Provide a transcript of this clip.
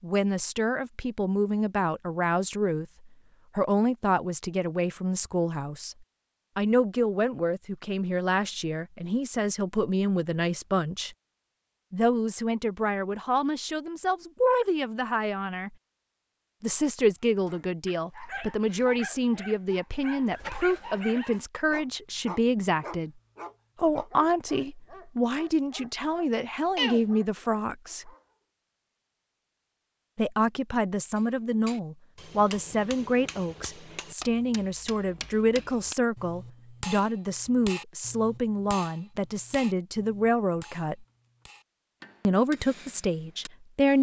When the stir of people moving about aroused Ruth, her only thought was to get away from the schoolhouse. "I know Gil Wentworth, who came here last year, and he says he'll put me in with a nice bunch." "Those who enter Briarwood Hall must show themselves worthy of the high honor." The sisters giggled a good deal, but the majority seemed to be of the opinion that proof of the infant's courage should be exacted. "Oh, Auntie, why didn't you tell me that Helen gave me the frocks?" They occupied the summit of the knoll, while the 7 great oaks, standing in a sort of druidical circle, dotted the smooth, sloping lawn that descended to the railroad cut and overtook the stage. Their